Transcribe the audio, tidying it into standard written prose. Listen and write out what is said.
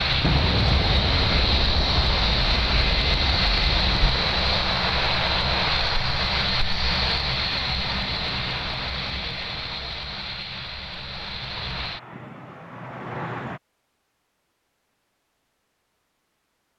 (no speech)